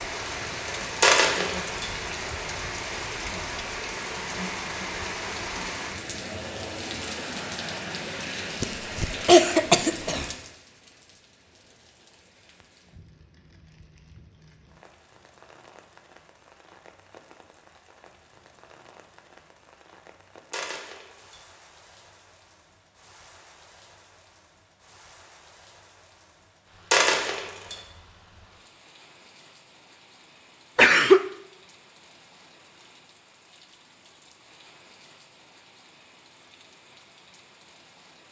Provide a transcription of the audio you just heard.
(no speech)